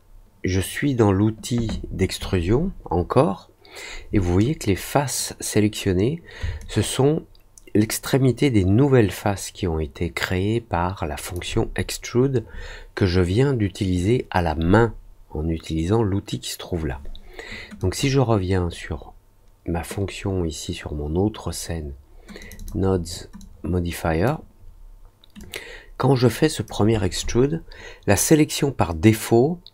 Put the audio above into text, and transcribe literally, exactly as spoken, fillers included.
Je suis dans l'outil d'extrusion encore, et vous voyez que les faces sélectionnées, ce sont l'extrémité des nouvelles faces qui ont été créées par la fonction Extrude que je viens d'utiliser à la main en utilisant l'outil qui se trouve là. Donc si je reviens sur ma fonction ici sur mon autre scène, Nodes Modifier, quand je fais ce premier Extrude, la sélection par défaut